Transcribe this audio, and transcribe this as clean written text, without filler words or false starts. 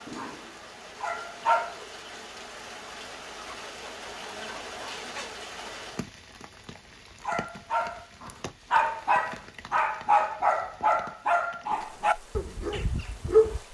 (no speech)